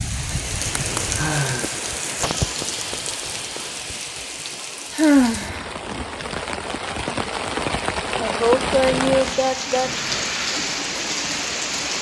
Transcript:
I hope I knew that